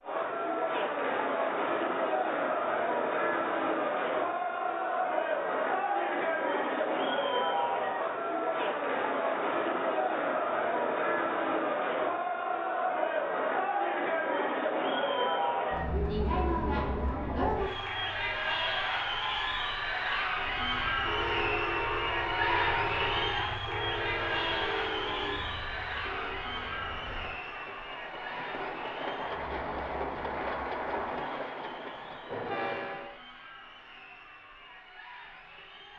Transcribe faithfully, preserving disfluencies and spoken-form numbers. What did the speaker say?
(no speech)